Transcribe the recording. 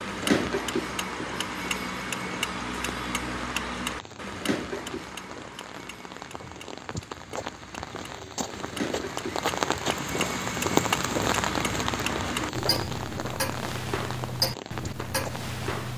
(no speech)